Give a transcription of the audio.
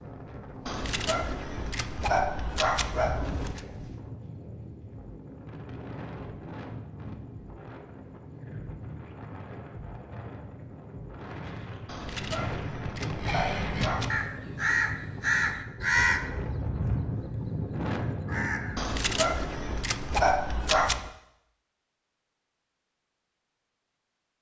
(no speech)